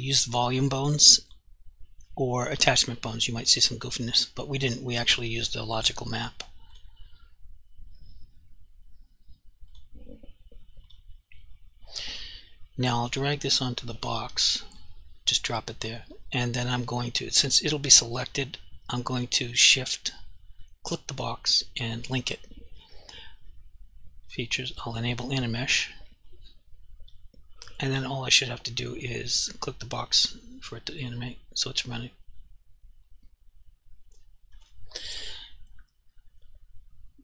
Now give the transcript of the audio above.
used volume bones or attachment bones, you might see some goofiness, but we didn't. We actually used a logical map. Now I'll drag this onto the box, just drop it there, and then I'm going to, since it'll be selected, I'm going to shift, click the box, and link it. Features, I'll enable Animesh, and then all I should have to do is click the box for it to animate, so it's running.